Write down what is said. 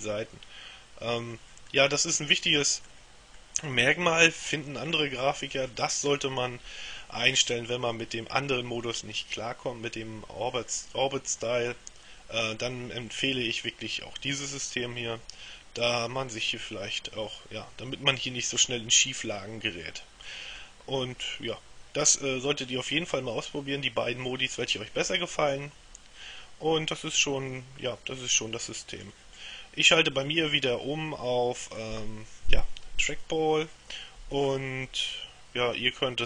Seiten. Ja, das ist ein wichtiges Merkmal, finden andere Grafiker. Das sollte man einstellen, wenn man mit dem anderen Modus nicht klarkommt, mit dem Orbit Style. Dann empfehle ich wirklich auch dieses System hier, da man sich hier vielleicht auch, ja, damit man hier nicht so schnell in Schieflagen gerät. Und ja, das solltet ihr auf jeden Fall mal ausprobieren, die beiden Modis, welche euch besser gefallen. Und das ist schon, ja, das ist schon das System. Ich schalte bei mir wieder um auf ja, Trackball und ja, ihr könnt